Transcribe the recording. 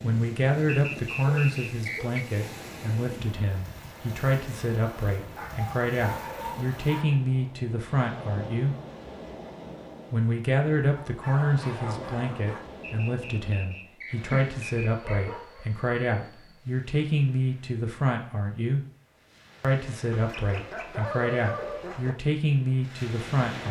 When we gathered up the corners of his blanket and lifted him, he tried to sit upright and cried out, "You're taking me to the front, aren't you?" When we gathered up the corners of his blanket and lifted him, he tried to sit upright and cried out, "You're taking me to the front, aren't you?" Tried to sit upright and cried out, "You're taking me to the front,